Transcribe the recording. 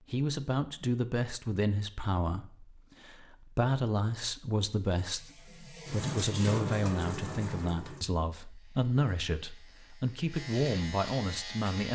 He was about to do the best within his power. Bad, alas, was the best, but it was of no avail now to think of that as love, and nourish it, and keep it warm by honest, manly